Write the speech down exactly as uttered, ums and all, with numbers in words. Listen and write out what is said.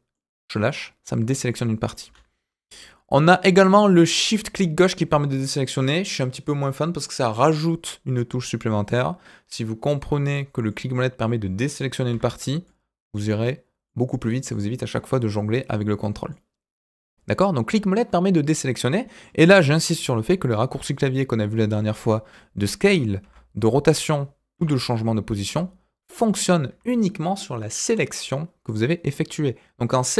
Je lâche, ça me désélectionne une partie. On a également le Shift clic gauche qui permet de désélectionner. Je suis un petit peu moins fan parce que ça rajoute une touche supplémentaire. Si vous comprenez que le clic molette permet de désélectionner une partie, vous irez beaucoup plus vite. Ça vous évite à chaque fois de jongler avec le contrôle. D'accord? Donc clic molette permet de désélectionner. Et là, j'insiste sur le fait que le raccourci clavier qu'on a vu la dernière fois de scale, de rotation ou de changement de position fonctionne uniquement sur la sélection que vous avez effectuée. Donc en